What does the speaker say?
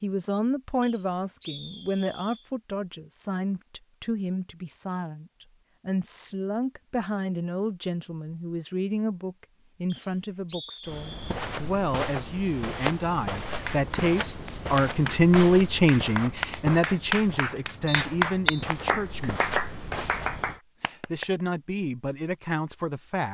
He was on the point of asking when the Artful Dodger signed to him to be silent and slunk behind an old gentleman who was reading a book in front of a bookstore. Well as you and I, that tastes are continually changing and that the changes extend even into church music. This should not be, but it accounts for the fact